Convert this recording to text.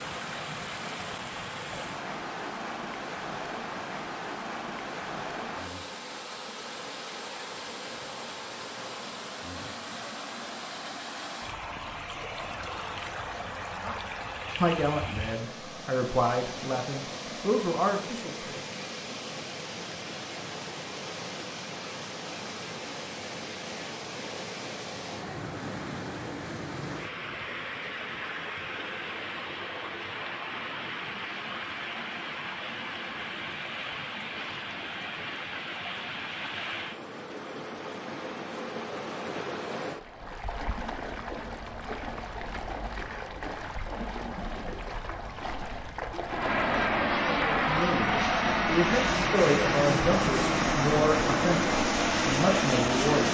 I yell at Ned. I replied, laughing. Those were artificial tears. The next story of our adventures more authentic and much more rewarding.